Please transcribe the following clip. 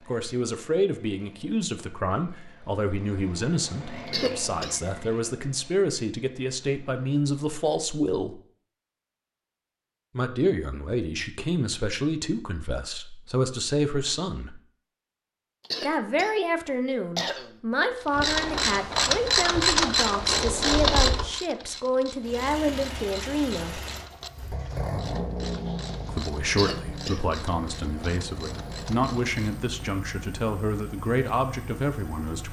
Of course, he was afraid of being accused of the crime, although he knew he was innocent. Besides that, there was the conspiracy to get the estate by means of the false will. My dear young lady, she came especially to confess, so as to save her son. That very afternoon, my father and the cat went down to the docks to see about ships going to the island of Fandrina. The boy shortly, replied Coniston evasively, not wishing at this juncture to tell her that the great object of everyone was to